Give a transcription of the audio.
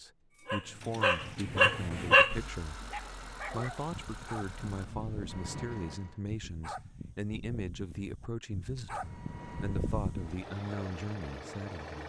which formed the background of the picture. My thoughts recurred to my father's mysterious intimations and the image of the approaching visitor, and the thought of the unknown journey saddened me.